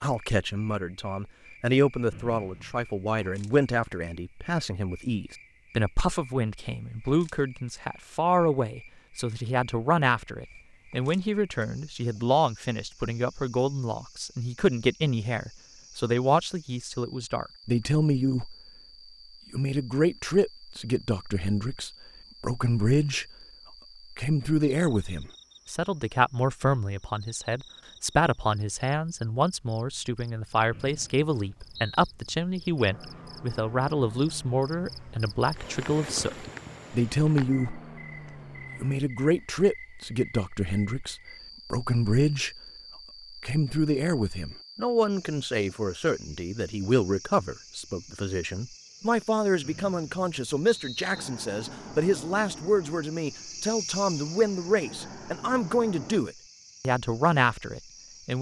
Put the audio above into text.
"I'll catch him," muttered Tom, and he opened the throttle a trifle wider and went after Andy, passing him with ease. Then a puff of wind came and blew Curdken's hat far away, so that he had to run after it. And when he returned, she had long finished putting up her golden locks, and he couldn't get any hair, so they watched the geese till it was dark. "They tell me you made a great trip to get Dr. Hendricks. Broken Bridge. Came through the air with him." Settled the cap more firmly upon his head, spat upon his hands, and once more, stooping in the fireplace, gave a leap, and up the chimney he went, with a rattle of loose mortar and a black trickle of soot. "They tell me you made a great trip to get Dr. Hendricks. Broken Bridge. Came through the air with him." "No one can say for a certainty that he will recover," spoke the physician. "My father has become unconscious, so Mr. Jackson says, but his last words were to me, 'Tell Tom to win the race,' and I'm going to do it." He had to run after it.